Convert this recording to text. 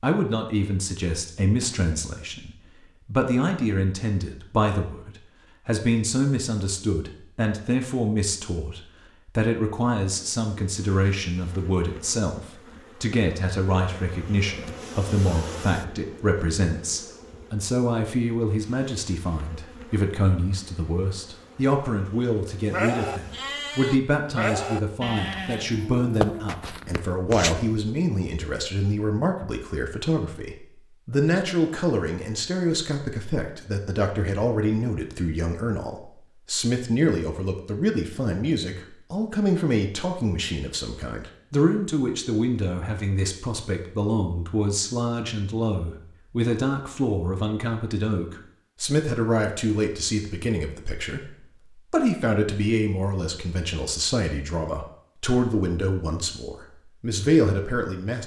I would not even suggest a mistranslation, but the idea intended by the word has been so misunderstood and therefore mistaught that it requires some consideration of the word itself to get at a right recognition of the moral fact it represents. And so I fear will His Majesty find, if it conies to the worst, the operant will to get rid of them would be baptized with a fire that should burn them up. And for a while he was mainly interested in the remarkably clear photography, the natural coloring and stereoscopic effect that the Doctor had already noted through young Ernol. Smith nearly overlooked the really fine music, all coming from a talking machine of some kind. The room to which the window having this prospect belonged was large and low, with a dark floor of uncarpeted oak. Smith had arrived too late to see the beginning of the picture, but he found it to be a more or less conventional society drama. Toward the window once more. Miss Vale had apparently mastered